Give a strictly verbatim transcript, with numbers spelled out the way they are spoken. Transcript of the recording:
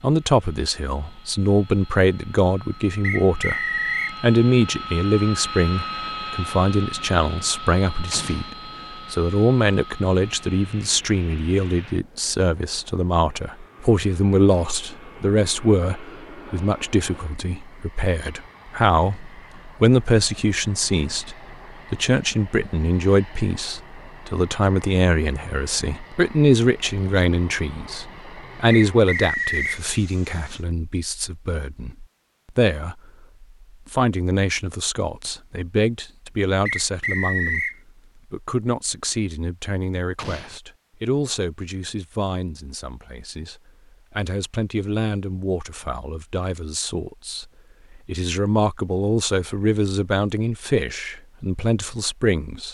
On the top of this hill, Saint Alban prayed that God would give him water, and immediately a living spring, confined in its channel, sprang up at his feet, so that all men acknowledged that even the stream had yielded its service to the martyr. Forty of them were lost, the rest were, with much difficulty, repaired. How, when the persecution ceased, the Church in Britain enjoyed peace till the time of the Arian heresy. Britain is rich in grain and trees, and is well adapted for feeding cattle and beasts of burden. There, finding the nation of the Scots, they begged to be allowed to settle among them, but could not succeed in obtaining their request. It also produces vines in some places, and has plenty of land and waterfowl of divers sorts. It is remarkable also for rivers abounding in fish, and plentiful springs.